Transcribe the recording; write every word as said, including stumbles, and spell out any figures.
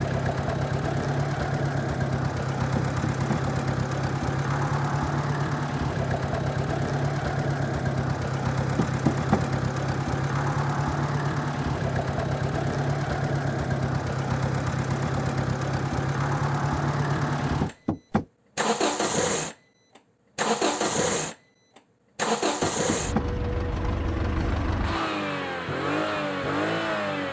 (no speech)